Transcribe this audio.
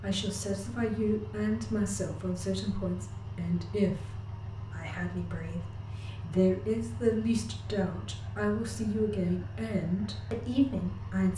I shall satisfy you and myself on certain points, and if, I hardly breathe, there is the least doubt, I will see you again, and at evening I